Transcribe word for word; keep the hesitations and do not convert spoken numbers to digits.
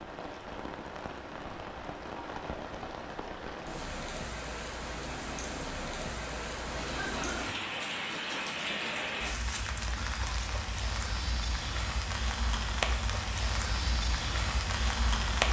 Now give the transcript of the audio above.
(no speech)